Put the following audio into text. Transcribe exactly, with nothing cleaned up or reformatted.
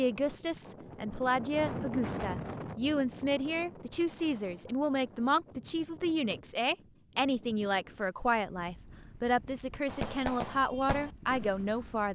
Augustus and Pelagia Augusta. You and Smid here, the two Caesars, and we'll make the monk the chief of the eunuchs, eh? Anything you like for a quiet life, but up this accursed kennel of hot water I go no farther.